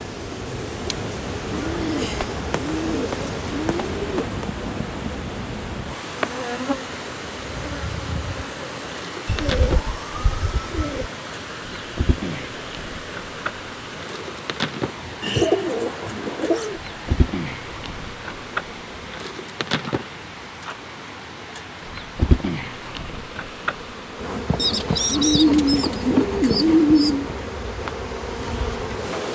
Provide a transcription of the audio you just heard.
(no speech)